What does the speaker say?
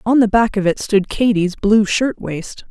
On the back of it stood Katie's blue shirtwaist.